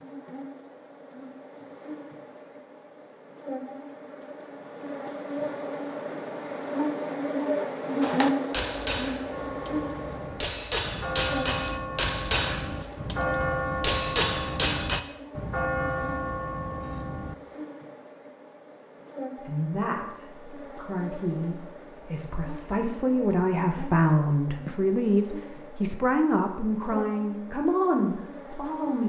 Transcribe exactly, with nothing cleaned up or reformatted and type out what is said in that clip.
And that, cried he, is precisely what I have found. Relieved, he sprang up and crying, "Come on, follow me,"